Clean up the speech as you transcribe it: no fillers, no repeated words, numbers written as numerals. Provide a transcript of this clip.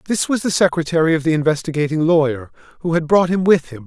This was the secretary of the investigating lawyer, who had brought him with him.